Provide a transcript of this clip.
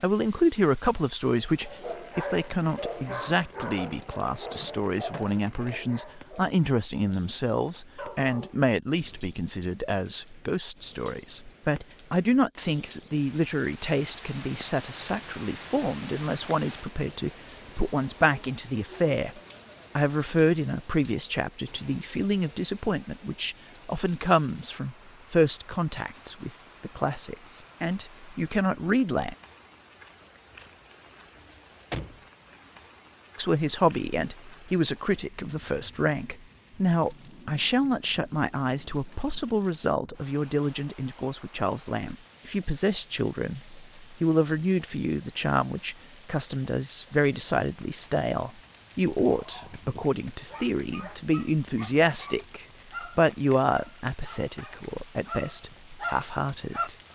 I will include here a couple of stories which, if they cannot exactly be classed as stories of warning apparitions, are interesting in themselves, and may at least be considered as ghost stories. But I do not think that the literary taste can be satisfactorily formed unless one is prepared to put one's back into the affair. I have referred in a previous chapter to the feeling of disappointment which often comes from first contacts with the classics, and you cannot read Lamb were his hobby, and he was a critic of the first rank. Now, I shall not shut my eyes to a possible result of your diligent intercourse with Charles Lamb. If you possess children, he will have renewed for you the charm which custom does very decidedly stale. You ought, according to theory, to be enthusiastic, but you are apathetic, or at best half-hearted.